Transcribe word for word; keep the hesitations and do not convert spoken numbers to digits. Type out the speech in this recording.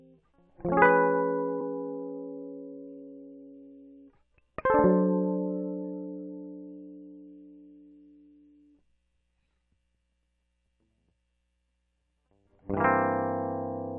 (no speech)